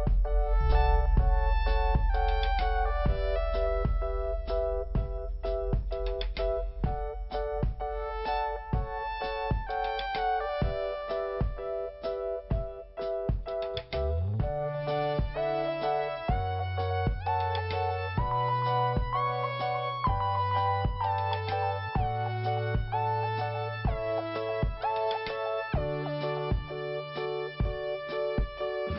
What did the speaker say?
(no speech)